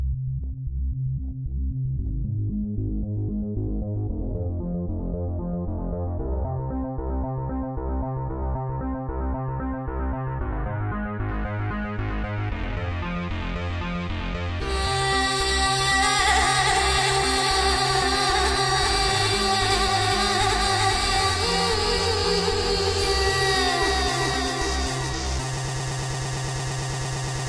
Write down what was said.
(no speech)